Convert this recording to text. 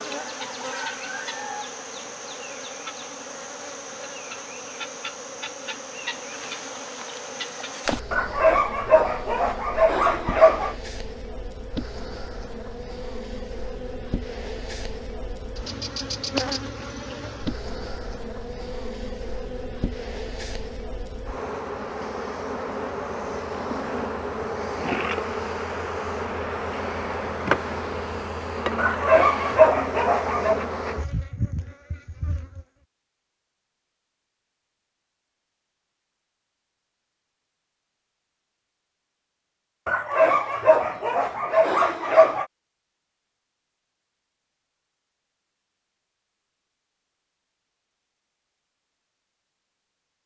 (no speech)